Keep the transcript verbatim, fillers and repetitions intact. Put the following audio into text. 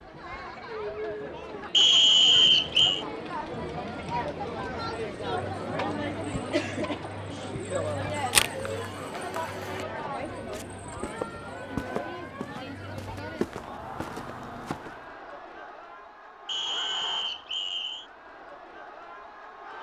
(no speech)